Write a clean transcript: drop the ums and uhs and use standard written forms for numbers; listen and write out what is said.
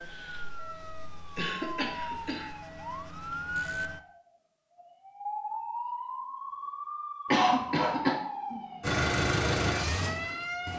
(no speech)